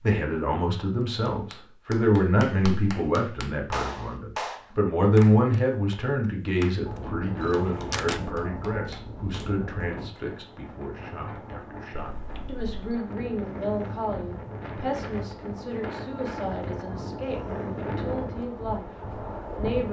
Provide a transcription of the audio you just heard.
They had it almost to themselves, for there were not many people left in that part of London. But more than one head was turned to gaze at the pretty girl in the garden party dress, who stood transfixed before shop after shop. It must grew green with melancholy. Pessimists considered suicide as an escape from the futility of life. Neighbors